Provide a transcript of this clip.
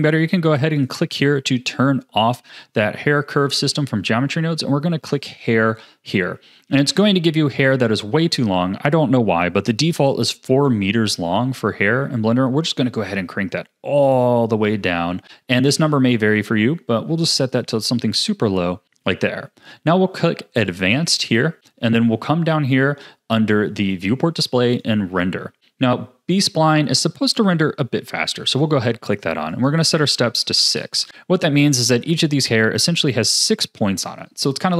better, you can go ahead and click here to turn off that hair curve system from Geometry Nodes, and we're going to click hair here. And it's going to give you hair that is way too long. I don't know why, but the default is 4 meters long for hair in Blender. We're just going to go ahead and crank that all the way down. And this number may vary for you, but we'll just set that to something super low, like there. Now we'll click Advanced here, and then we'll come down here under the Viewport Display and Render. Now, B-Spline is supposed to render a bit faster, so we'll go ahead and click that on, and we're going to set our steps to 6. What that means is that each of these hair essentially has 6 points on it. So it's kind of